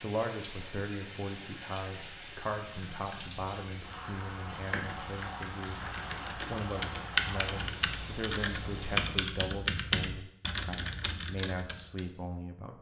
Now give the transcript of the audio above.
The largest were 30 or 40 feet high, carved from top to bottom into human and animal clothing figures, one above another, with their limbs grotesquely doubled and folded, made out to sleep only about